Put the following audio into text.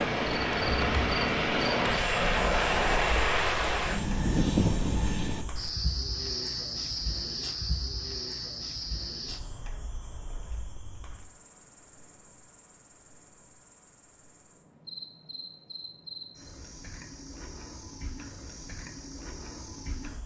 (no speech)